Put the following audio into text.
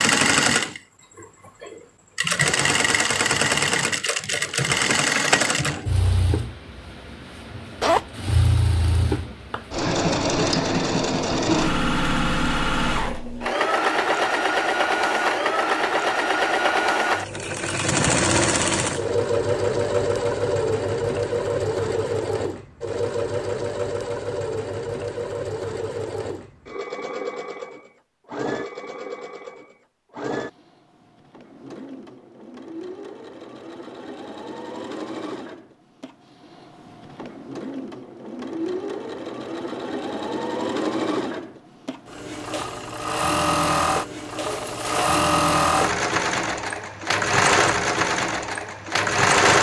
(no speech)